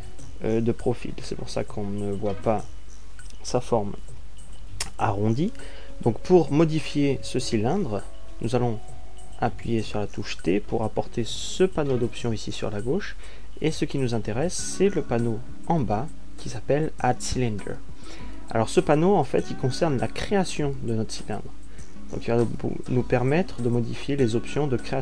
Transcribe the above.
de profil. C'est pour ça qu'on ne voit pas sa forme arrondie. Donc pour modifier ce cylindre, nous allons appuyer sur la touche T pour apporter ce panneau d'options ici sur la gauche. Et ce qui nous intéresse, c'est le panneau en bas qui s'appelle Add Cylinder. Alors ce panneau, en fait, il concerne la création de notre cylindre. Donc il va nous permettre de modifier les options de création